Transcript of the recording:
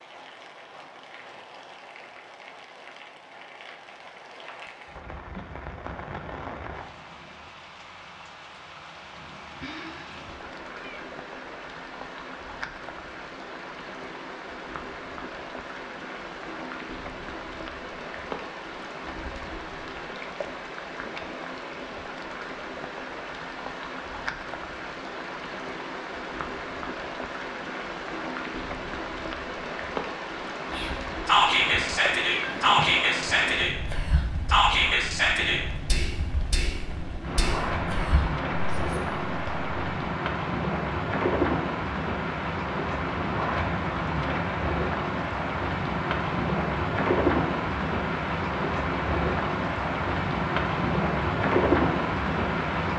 (no speech)